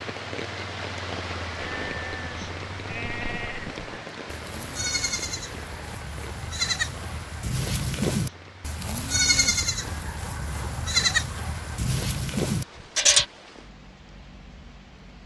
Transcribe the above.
(no speech)